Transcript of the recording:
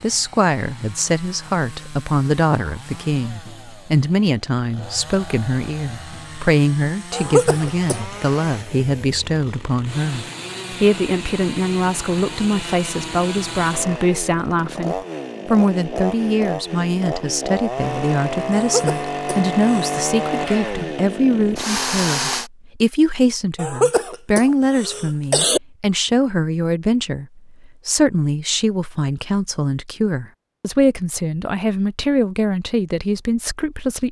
This squire had set his heart upon the daughter of the king, and many a time spoke in her ear, praying her to give him again the love he had bestowed upon her. Here the impudent young rascal looked in my face as bold as brass and burst out laughing. For more than 30 years my aunt has studied there the art of medicine, and knows the secret gift of every root and herb. If you hasten to her, bearing letters from me, and show her your adventure, certainly she will find counsel and cure. As we are concerned, I have a material guarantee that he has been scrupulously